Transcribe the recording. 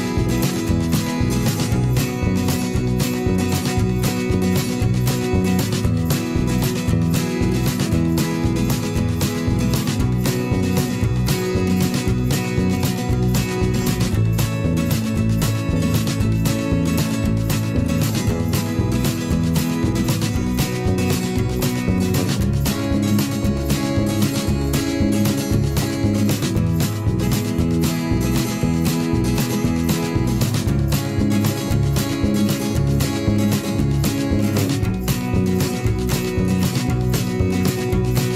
(no speech)